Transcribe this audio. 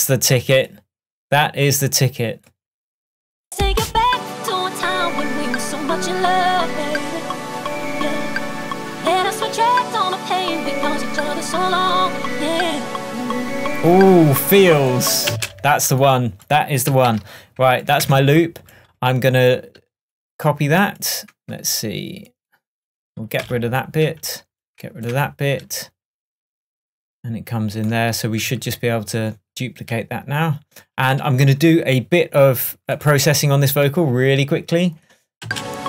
the ticket. That is the ticket. Take it back to a time when we were so much in love, baby. Yeah. Let us retract on the pain because each other so long. Yeah. Ooh, feels. That's the one. That is the one. Right, that's my loop. I'm gonna copy that. Let's see. We'll get rid of that bit. Get rid of that bit. And it comes in there. So we should just be able to duplicate that now. And I'm going to do a bit of processing on this vocal really quickly.